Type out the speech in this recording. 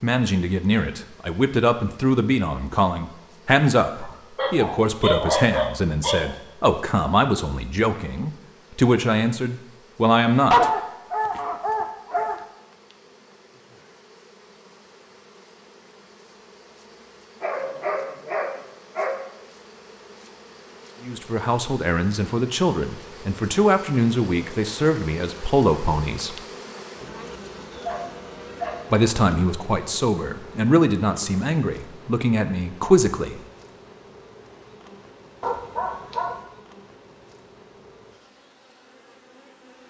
Managing to get near it, I whipped it up and threw the beat on him, calling, "Hands up!" He of course put up his hands and then said, "Oh come, I was only joking." To which I answered, "Well, I am not." Used for household errands and for the children, and for 2 afternoons a week they served me as polo ponies. By this time he was quite sober, and really did not seem angry, looking at me quizzically.